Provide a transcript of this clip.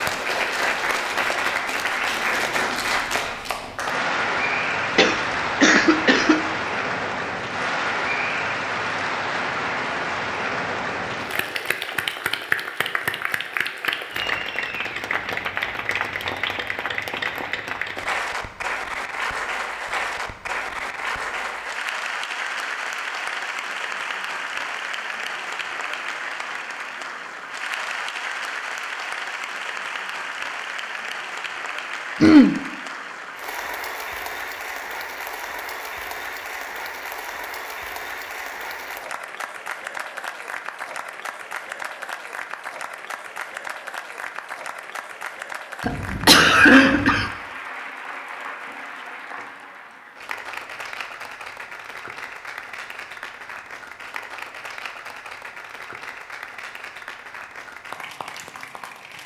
(no speech)